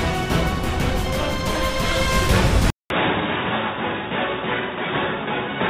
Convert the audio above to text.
(no speech)